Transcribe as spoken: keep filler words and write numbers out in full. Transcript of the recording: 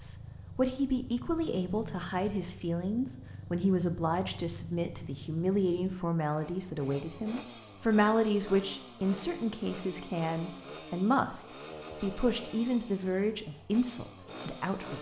Would he be equally able to hide his feelings when he was obliged to submit to the humiliating formalities that awaited him? Formalities which, in certain cases, can, and must, be pushed even to the verge of insult and outrage.